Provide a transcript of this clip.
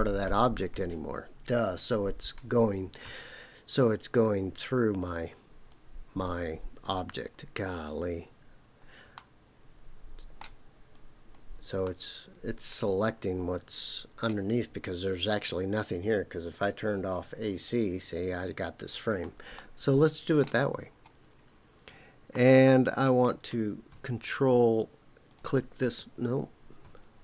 of that object anymore. Duh. So it's going through my object. Golly. So it's selecting what's underneath, because there's actually nothing here, because if I turned off AC, say I got this frame. So let's do it that way. And I want to control click this. No,